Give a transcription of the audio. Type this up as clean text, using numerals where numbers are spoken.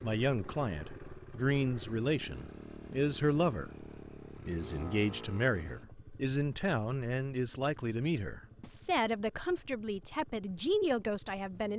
My young client, Green's relation, is her lover, is engaged to marry her, is in town, and is likely to meet her. Said of the comfortably tepid, genial ghost I have been